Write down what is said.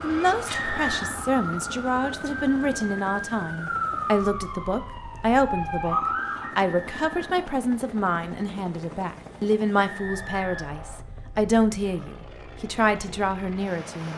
Most precious sermons, Gerard, that have been written in our time. I looked at the book. I opened the book. I recovered my presence of mind and handed it back. Live in my fool's paradise. I don't hear you. He tried to draw her nearer to him.